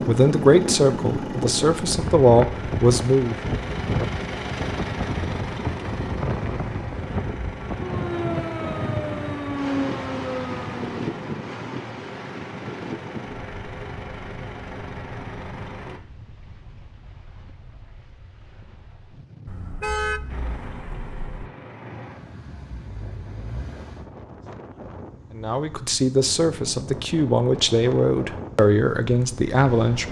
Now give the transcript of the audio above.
Within the great circle, the surface of the wall was smooth. Now we could see the surface of the cube on which they rode. Barrier against the avalanche